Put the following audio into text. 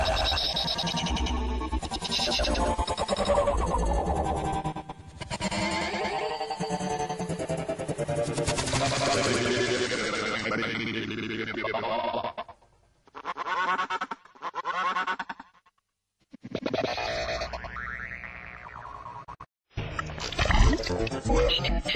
(no speech)